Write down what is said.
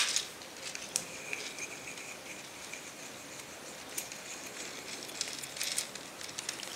(no speech)